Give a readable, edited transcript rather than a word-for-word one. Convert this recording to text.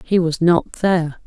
He was not there.